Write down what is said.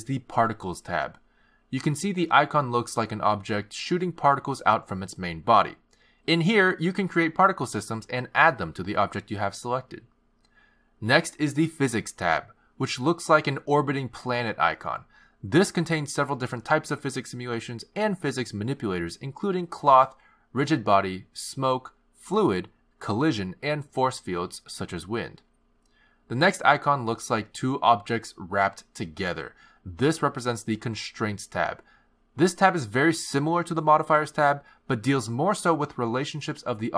the Particles tab. You can see the icon looks like an object shooting particles out from its main body. In here, you can create particle systems and add them to the object you have selected. Next is the Physics tab, which looks like an orbiting planet icon. This contains several different types of physics simulations and physics manipulators, including cloth, rigid body, smoke, fluid, collision, and force fields such as wind. The next icon looks like two objects wrapped together. This represents the Constraints tab. This tab is very similar to the Modifiers tab, but deals more so with relationships of the